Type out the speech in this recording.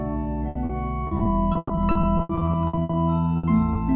(no speech)